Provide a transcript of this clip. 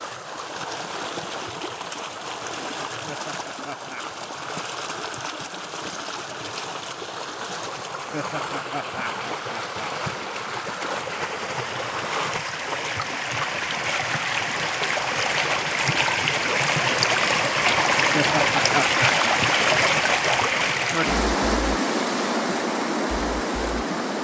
(no speech)